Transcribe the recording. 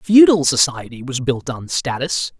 Feudal society was built on status,